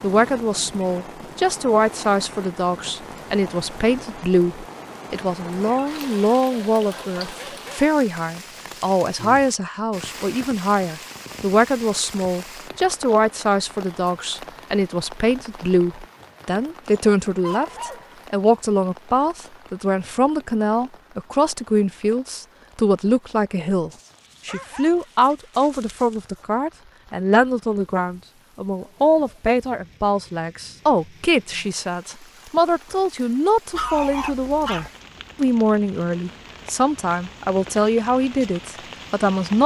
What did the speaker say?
The wagon was small, just the right size for the dogs, and it was painted blue. It was a long, long wall of earth, very high. Oh, as high as a house, or even higher. The wagon was small, just the right size for the dogs, and it was painted blue. Then they turned to the left and walked along a path that ran from the canal across the green fields to what looked like a hill. She flew out over the front of the cart and landed on the ground, among all of Peter and Paul's legs. "Oh, kid," she said, "Mother told you not to fall into the water." "Every morning early. Sometime I will tell you how he did it, but I must not